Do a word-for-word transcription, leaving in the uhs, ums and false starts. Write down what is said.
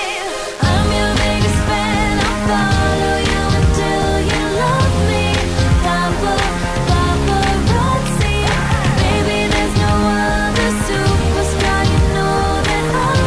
(no speech)